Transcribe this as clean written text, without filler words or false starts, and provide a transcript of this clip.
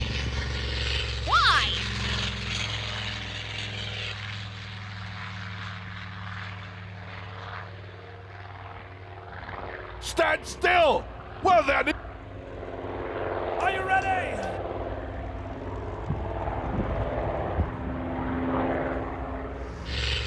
Why? Stand still! Well then... Are you ready?